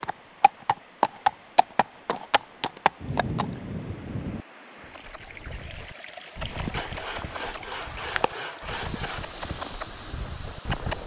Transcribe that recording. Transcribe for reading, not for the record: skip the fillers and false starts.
(no speech)